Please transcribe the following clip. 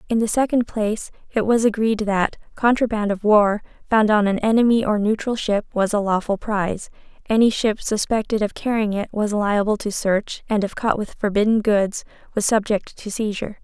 In the second place, it was agreed that contraband of war found on an enemy or neutral ship was a lawful prize. Any ship suspected of carrying it was liable to search, and if caught with forbidden goods, was subject to seizure.